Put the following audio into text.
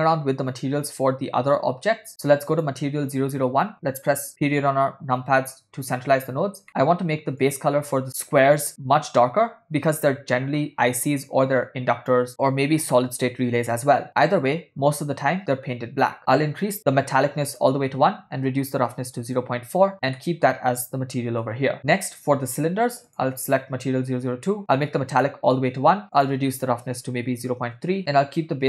around with the materials for the other objects. So let's go to material 001. Let's press period on our numpads to centralize the nodes. I want to make the base color for the squares much darker because they're generally ICs or they're inductors or maybe solid state relays as well. Either way, most of the time they're painted black. I'll increase the metallicness all the way to 1 and reduce the roughness to 0.4 and keep that as the material over here. Next, for the cylinders, I'll select material 002. I'll make the metallic all the way to 1. I'll reduce the roughness to maybe 0.3 and I'll keep the base